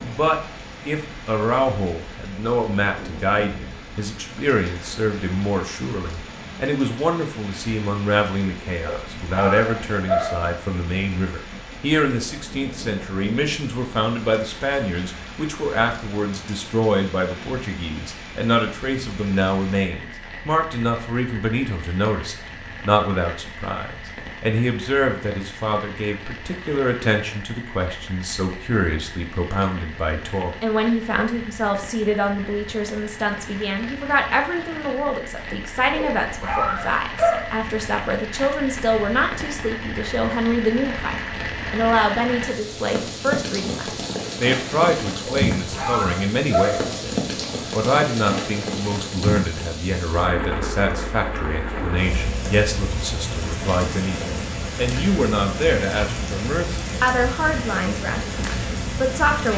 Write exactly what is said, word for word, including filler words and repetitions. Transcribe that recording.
But if Araujo had no map to guide him, his experience served him more surely, and it was wonderful to see him unraveling the chaos without ever turning aside from the main river. Here, in the sixteenth century, missions were founded by the Spaniards, which were afterwards destroyed by the Portuguese, and not a trace of them now remains, marked enough for even Benito to notice it, not without surprise, and he observed that his father gave particular attention to the questions so curiously propounded by Torres. And when he found himself seated on the bleachers and the stunts began, he forgot everything in the world except the exciting events before his eyes. After supper, the children still were not too sleepy to show Henry the new primer, and allow Benny to display his first reading exercise. They have tried to explain this coloring in many ways, but I do not think the most learned have yet arrived at a satisfactory explanation. Yes, little sister, replied Benito, and you were not there to ask for mercy. Other hard lines round his mouth, but softer